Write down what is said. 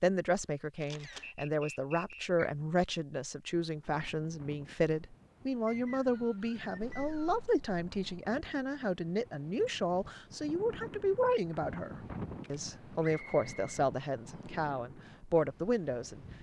Then the dressmaker came, and there was the rapture and wretchedness of choosing fashions and being fitted. Meanwhile, your mother will be having a lovely time teaching Aunt Hannah how to knit a new shawl, so you won't have to be worrying about her. Only, of course, they'll sell the hens and cow and board up the windows and